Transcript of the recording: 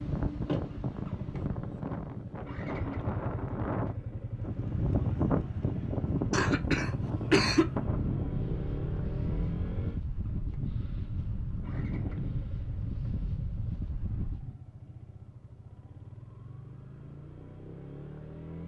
(no speech)